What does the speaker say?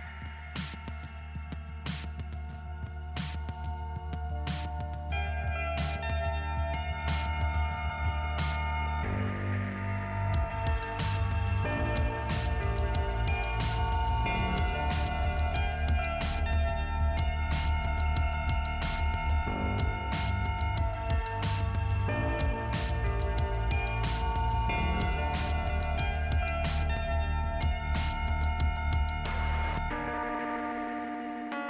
(no speech)